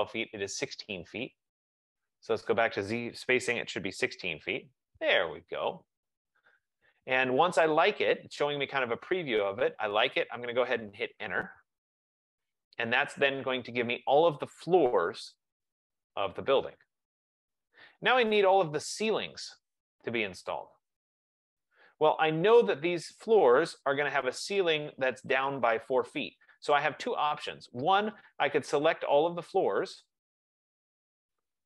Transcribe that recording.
feet, it is 16 feet. So let's go back to Z spacing. It should be 16 feet. There we go. And once I like it, it's showing me kind of a preview of it. I like it. I'm going to go ahead and hit enter. And that's then going to give me all of the floors of the building. Now I need all of the ceilings to be installed. Well, I know that these floors are going to have a ceiling that's down by 4 feet. So I have two options. One, I could select all of the floors